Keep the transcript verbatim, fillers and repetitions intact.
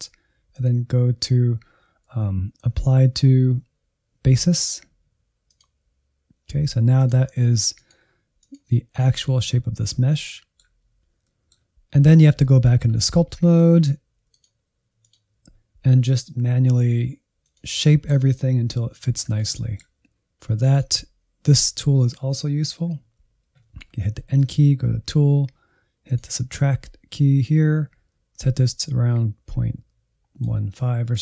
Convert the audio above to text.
that, and then go to um, apply to basis. Okay, so now that is the actual shape of this mesh. And then you have to go back into sculpt mode and just manually shape everything until it fits nicely. For that, this tool is also useful. You hit the N key, go to Tool, hit the subtract key here, set this to around zero point one five or